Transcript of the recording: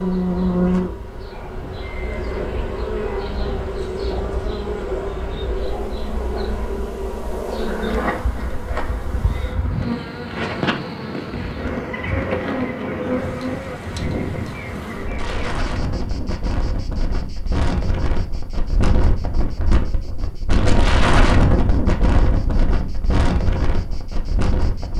(no speech)